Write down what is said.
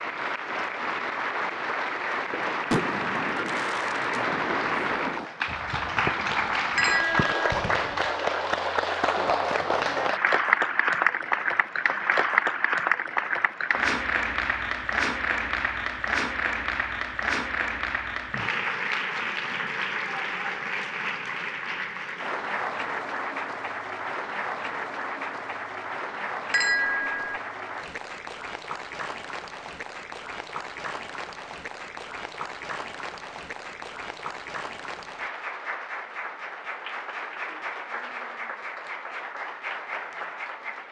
(no speech)